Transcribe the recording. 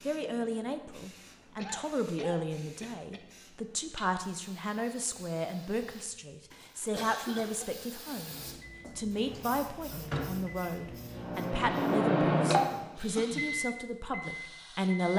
Very early in April, and tolerably early in the day, the two parties from Hanover Square and Berkeley Street set out from their respective homes to meet by appointment on the road, and Pat Leatherbury presented himself to the public and in a